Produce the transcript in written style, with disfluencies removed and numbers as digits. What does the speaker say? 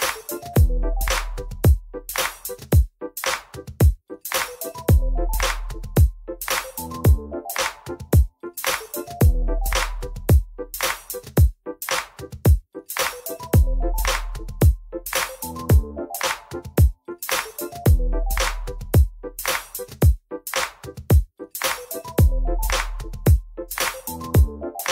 (no speech)